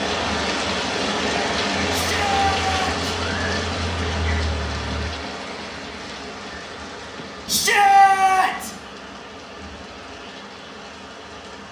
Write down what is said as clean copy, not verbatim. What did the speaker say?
Shit!